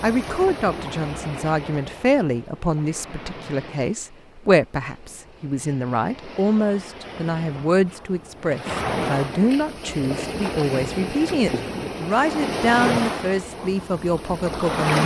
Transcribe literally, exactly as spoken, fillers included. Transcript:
I record Doctor Johnson's argument fairly upon this particular case, where perhaps he was in the right, almost than I have words to express, but I do not choose to be always repeating it. Write it down in the first leaf of your pocket book